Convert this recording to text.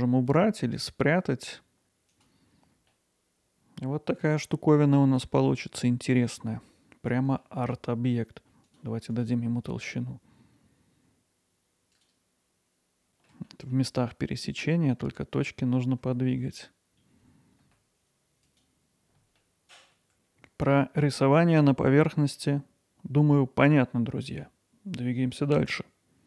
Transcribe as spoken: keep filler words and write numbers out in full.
Можем убрать или спрятать. Вот такая штуковина у нас получится интересная. Прямо арт-объект. Давайте дадим ему толщину. В местах пересечения только точки нужно подвигать. Про рисование на поверхности, думаю, понятно, друзья. Двигаемся дальше.